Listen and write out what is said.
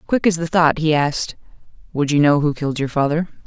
Quick as the thought, he asked, "Would you know who killed your father?"